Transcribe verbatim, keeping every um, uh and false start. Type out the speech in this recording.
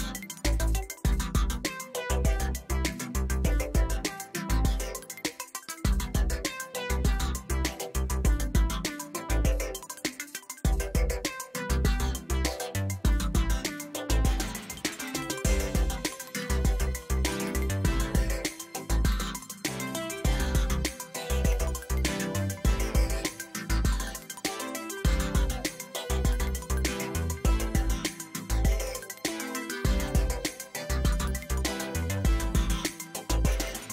(no speech)